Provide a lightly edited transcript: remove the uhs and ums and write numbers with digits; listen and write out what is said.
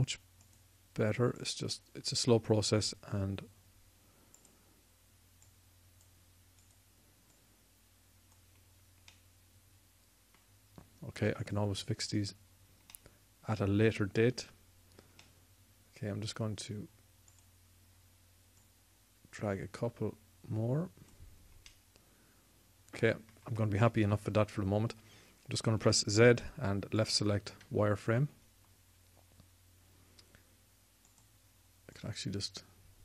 much better. It's a slow process, and okay, I can always fix these at a later date. Okay, I'm just going to drag a couple more. Okay, I'm going to be happy enough with that for the moment. I'm just going to press Z and left select wireframe. I can actually just